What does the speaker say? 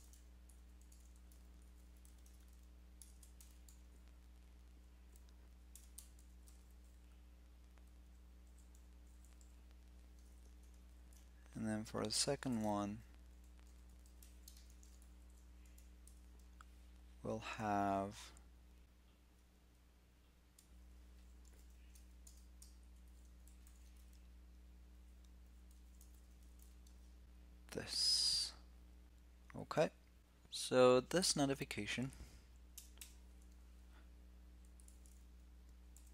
And then for the second one, we'll have this. Okay, so this notification